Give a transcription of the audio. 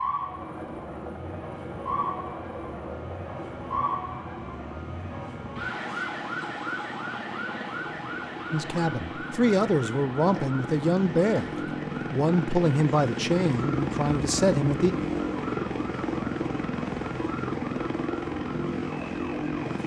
His cabin. 3 others were romping with a young bear, one pulling him by the chain and trying to set him at the